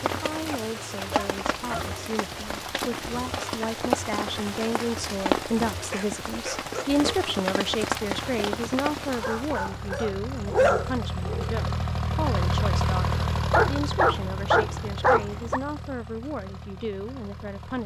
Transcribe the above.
The fine old soldier in spotless uniform, with waxed white mustache and dangling sword, conducts the visitors. The inscription over Shakespeare's grave is an offer of reward if you do, and for punishment if you don't. Call it a choice daughter. The inscription over Shakespeare's grave is an offer of reward if you do, and the threat of punishment.